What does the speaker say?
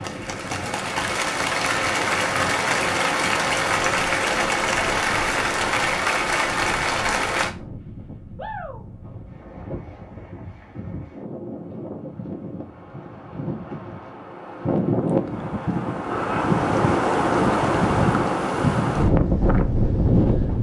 (no speech)